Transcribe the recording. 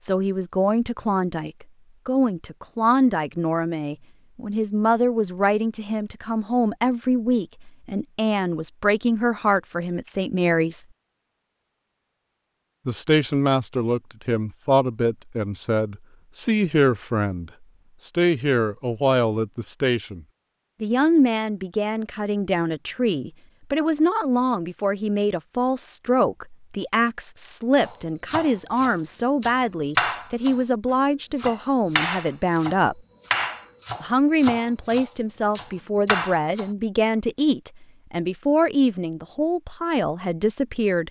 So he was going to Klondike. Going to Klondike, Nora May, when his mother was writing to him to come home every week, and Anne was breaking her heart for him at St. Mary's. The station master looked at him, thought a bit, and said, "See here, friend, stay here a while at the station." The young man began cutting down a tree, but it was not long before he made a false stroke. The axe slipped and cut his arm so badly that he was obliged to go home and have it bound up. The hungry man placed himself before the bread and began to eat, and before evening the whole pile had disappeared.